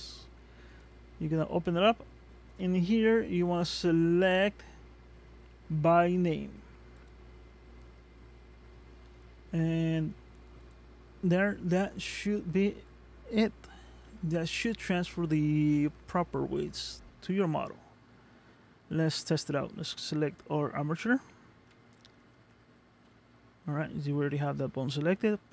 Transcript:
You're gonna open it up. In here, you want to select by name, and there, that should be it. That should transfer the proper weights to your model. Let's test it out. Let's select our armature. All right, you already have that bone selected.